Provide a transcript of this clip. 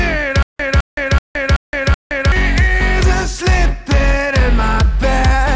(no speech)